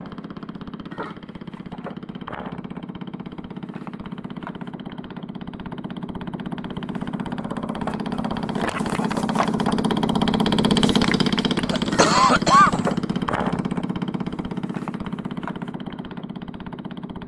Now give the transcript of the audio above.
(no speech)